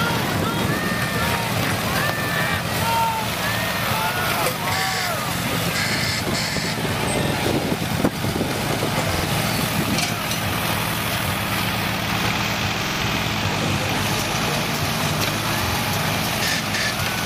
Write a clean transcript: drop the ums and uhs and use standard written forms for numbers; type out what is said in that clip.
(no speech)